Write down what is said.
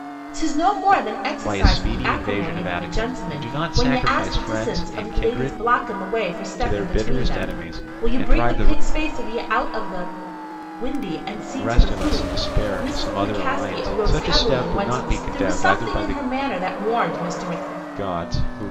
'Tis no more than exercise from acrimony of the gentleman, when you ask the distance of the ladies block in the way for stepping between them. Will you bring the pig's face of ye out of the windy and see to the food? Miss McCaskey arose heavily and went to the... There was something in her manner that warned Mr. God,